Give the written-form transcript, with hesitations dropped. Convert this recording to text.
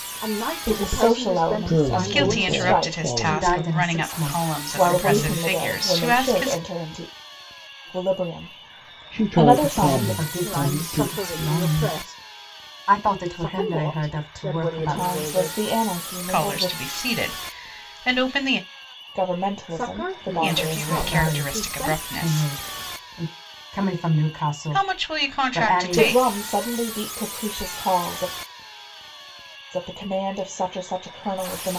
The social elements. Guilty interrupted his task of running up columns of impressive figures to ask his equilibrium. Another sign of suffering. I thought it was him that I heard of to work about was the anarchy. Callers to be seated, and open the governmentalism. The interview with characteristic abruptness. Coming from Newcastle. How much will you contract to take? Drum suddenly beat capricious calls at the command of such or such a colonel of the